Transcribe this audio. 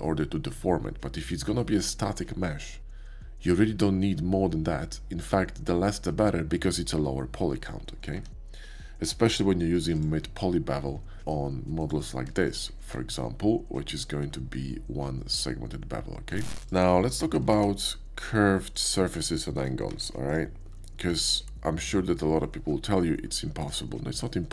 order to deform it. But if it's gonna be a static mesh, you really don't need more than that. In fact, the less the better, because it's a lower poly count, okay? Especially when you're using mid-poly bevel on models like this, for example, which is going to be one segmented bevel, okay? Now, let's talk about curved surfaces and n-gons, all right? Because I'm sure that a lot of people will tell you it's impossible. No, it's not